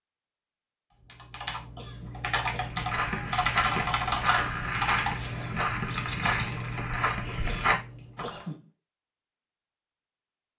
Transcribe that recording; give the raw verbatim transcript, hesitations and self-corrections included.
(no speech)